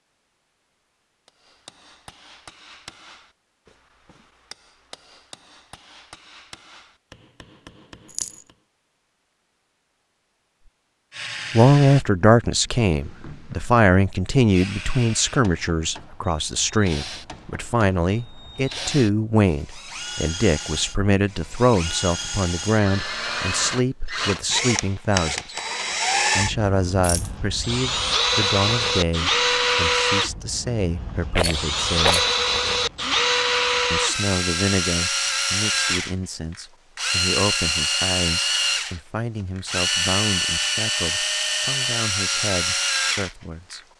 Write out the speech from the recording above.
Long after darkness came, the firing continued between skirmishers across the stream, but finally it too waned, and Dick was permitted to throw himself upon the ground and sleep with the sleeping thousands. And Shahrazad perceived the dawn of day and ceased to say her permitted say. He smelled the vinegar mixed with incense, and he opened his eyes, and finding himself bound and shackled, hung down his head earthwards.